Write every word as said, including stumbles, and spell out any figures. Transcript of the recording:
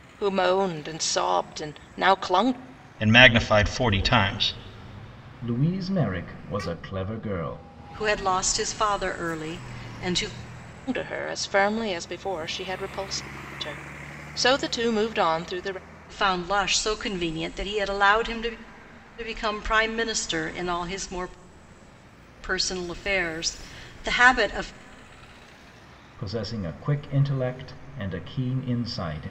who moaned and sobbed and now clung, and magnified forty times. Louise Merrick was a clever girl, who had lost his father early, and who clung to her as firmly as before she had repulsed her. So the two moved on through the... found Lush so convenient that he had allowed him to, to become prime minister in all his more personal affairs. The habit of possessing a quick intellect and a keen insight